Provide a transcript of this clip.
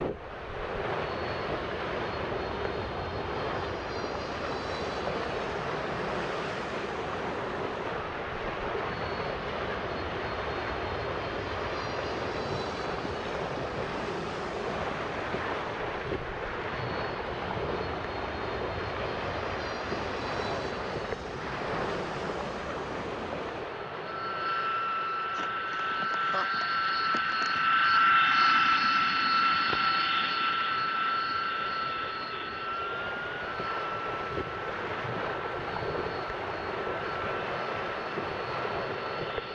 (no speech)